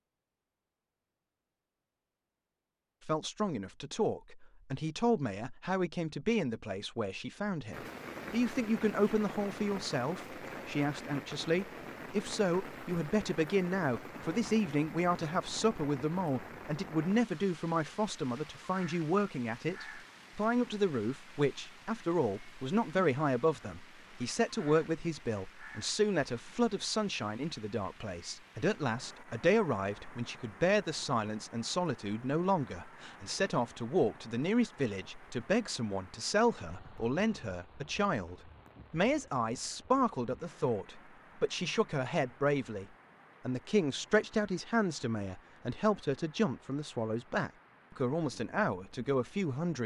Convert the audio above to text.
felt strong enough to talk, and he told Maya how he came to be in the place where she found him. "Do you think you can open the hole for yourself?" she asked anxiously. "If so, you had better begin now, for this evening we are to have supper with the mole, and it would never do for my foster mother to find you working at it." Flying up to the roof, which, after all, was not very high above them, he set to work with his bill, and soon let a flood of sunshine into the dark place. And at last a day arrived when she could bear the silence and solitude no longer, and set off to walk to the nearest village to beg someone to sell her or lend her a child. Maya's eyes sparkled at the thought, but she shook her head bravely, and the king stretched out his hands to Maya and helped her to jump from the swallow's back. It took her almost an hour to go a few hundred